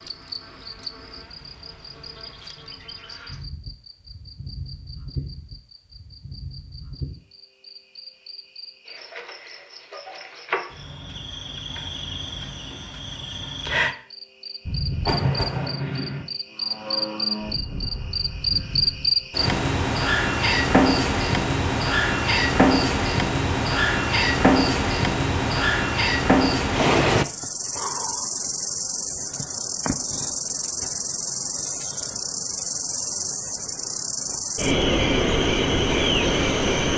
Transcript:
(no speech)